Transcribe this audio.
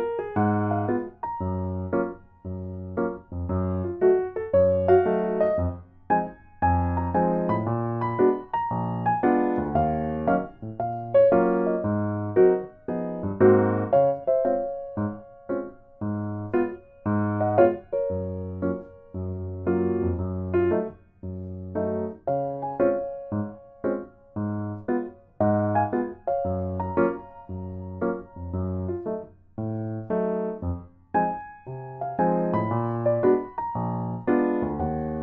(no speech)